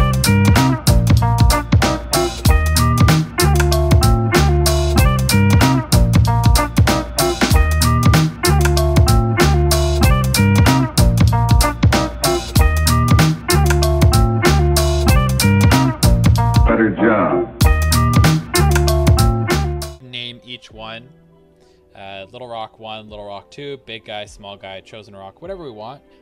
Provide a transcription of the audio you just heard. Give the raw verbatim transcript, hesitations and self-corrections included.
Name each one. Uh, Little Rock one, Little Rock two, Big Guy, Small Guy, Chosen Rock, whatever we want.